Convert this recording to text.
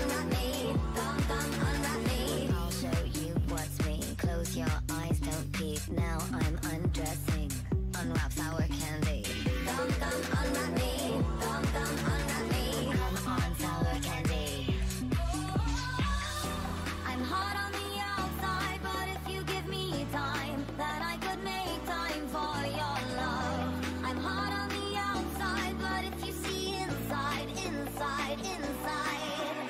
Unwrap me, unwrap me. I'll show you what's me. Close your eyes, don't peek. Now I'm undressing. Unwrap sour candy. Unwrap me, unwrap me. Come on, sour candy. I'm hot on the outside, but if you give me time, then I could make time for your love. I'm hot on the outside, but if you see inside, inside, inside.